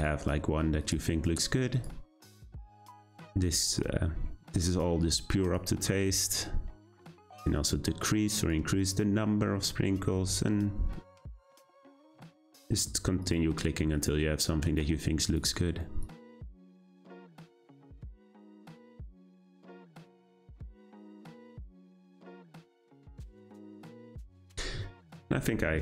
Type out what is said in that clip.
have like one that you think looks good. This is all just pure up to taste. You can also decrease or increase the number of sprinkles, and just continue clicking until you have something that you think looks good. I think I